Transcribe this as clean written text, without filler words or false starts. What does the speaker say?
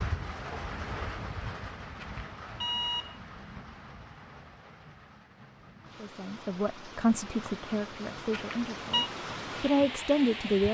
Sense of what constitutes the character of social intercourse, could I extend it to the